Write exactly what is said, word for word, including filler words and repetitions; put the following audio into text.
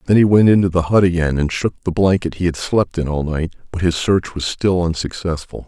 Then he went into the hut again and shook the blanket he had slept in all night, but his search was still unsuccessful.